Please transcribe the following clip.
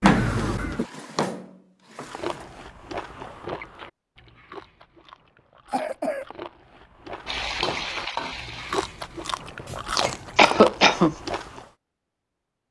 (no speech)